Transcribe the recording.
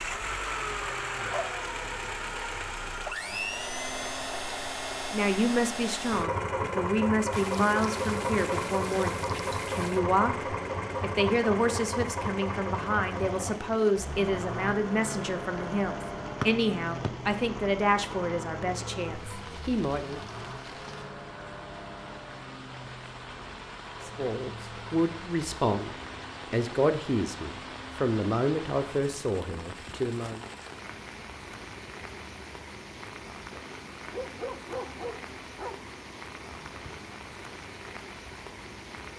Now you must be strong, for we must be miles from here before morning. Can you walk? If they hear the horses' hoofs coming from behind, they will suppose it is a mounted messenger from the hills. Anyhow, I think that a dash for it is our best chance. He mightn't. Smalls would respond, as God hears me, from the moment I first saw her to the moment.